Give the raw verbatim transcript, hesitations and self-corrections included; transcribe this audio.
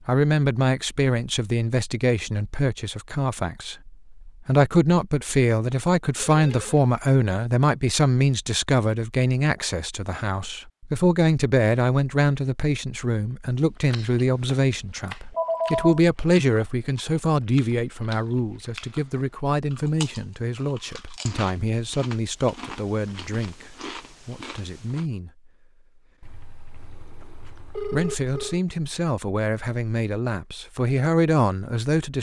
I remembered my experience of the investigation and purchase of Carfax, and I could not but feel that if I could find the former owner, there might be some means discovered of gaining access to the house. Before going to bed, I went round to the patient's room and looked in through the observation trap. It will be a pleasure if we can so far deviate from our rules as to give the required information to his lordship. Meantime, he has suddenly stopped at the word drink. What does it mean? Renfield seemed himself aware of having made a lapse, for he hurried on, as though to